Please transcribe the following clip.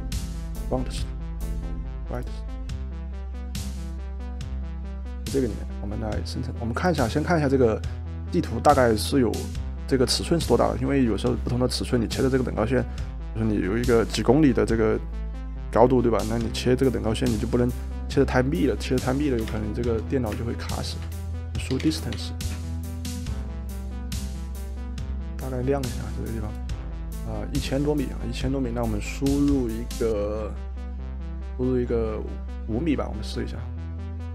忘了是，不好意思。这个里面，我们来生成。我们看一下，先看一下这个地图大概是有这个尺寸是多大的，因为有时候不同的尺寸，你切的这个等高线，就是你有一个几公里的这个高度，对吧？那你切这个等高线，你就不能切的太密了，切的太密了，有可能你这个电脑就会卡死。输 distance， 大概亮一下这个地方，1000多米啊，1000多米。那我们输入一个5米吧，我们试一下。